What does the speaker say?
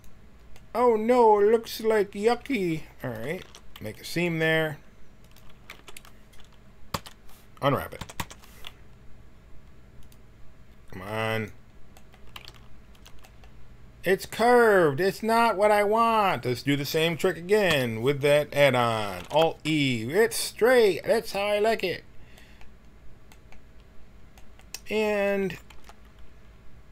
Oh no, it looks like yucky. Alright, make a seam there. Unwrap it. Come on. It's curved. It's not what I want. Let's do the same trick again with that add-on. Alt-E. It's straight. That's how I like it. And